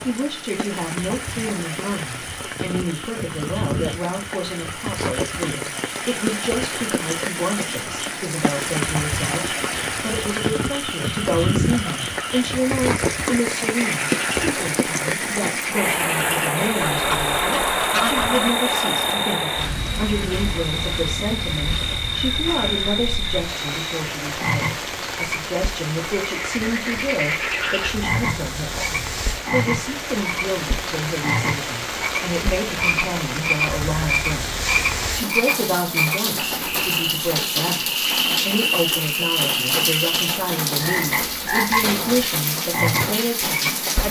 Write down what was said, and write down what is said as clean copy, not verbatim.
He wished her to have no freedom of mind, and he knew perfectly well that Ralph was an apostle of freedom. It was just because he wanted this, Isabel said to herself, but it was a refreshment to go and see him, and she announced to Miss Serena, secret time, that though she didn't have a million to she would never cease to think of him. Under the influence of this sentiment, she threw out another suggestion before she retired, a suggestion with which it seemed to her that she had no hopes. There was something brilliant in her decision, and it made the companion draw a long breath. To break a vows once would be to break that. Any open acknowledgement of their reconcilable needs would be an admission that the whole past